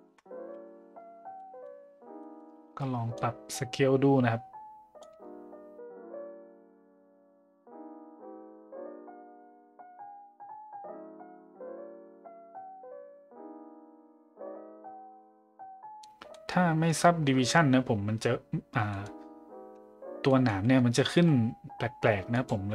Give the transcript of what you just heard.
ก็ลองปรับสเกลดูนะครับถ้าไม่ซับดิวิชั่นนะผมมันจะตัวหนามเนี่ยมันจะขึ้นแปลกๆนะผม